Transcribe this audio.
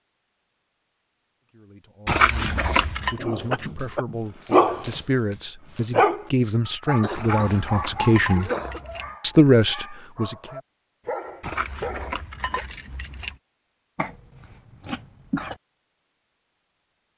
Regularly to all things, which was much preferable to spirits, as it gave them strength without intoxication. The rest was a